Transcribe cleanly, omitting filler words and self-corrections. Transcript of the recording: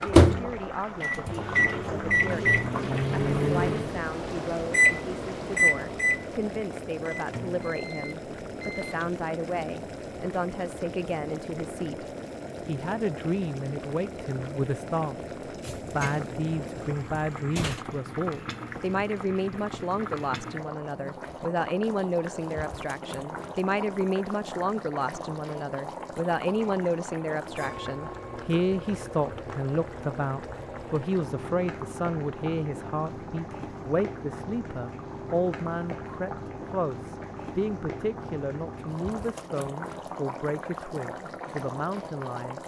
The obscurity augmented the experience of the characters. At the slightest sound, he rose and hastened to the door, convinced they were about to liberate him. But the sound died away, and Dantes sank again into his seat. He had a dream, and it waked him with a start. Bad deeds bring bad dreams to us all. They might have remained much longer lost in one another, without anyone noticing their abstraction. Here he stopped and looked about, for he was afraid the sun would hear his heart beat. Wake the sleeper. Old Man crept close, being particular not to move a stone or break a twig, for the mountain lion